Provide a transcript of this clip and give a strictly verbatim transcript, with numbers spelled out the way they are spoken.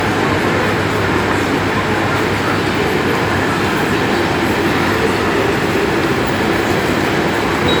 (no speech)